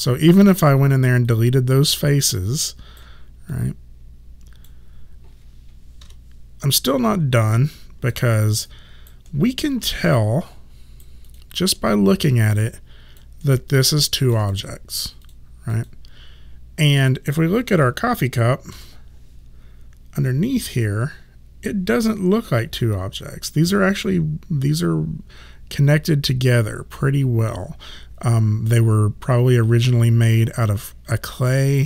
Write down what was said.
So even if I went in there and deleted those faces, right, I'm still not done, because we can tell just by looking at it that this is two objects, right? And if we look at our coffee cup underneath here, it doesn't look like two objects. These are connected together pretty well. They were probably originally made out of a clay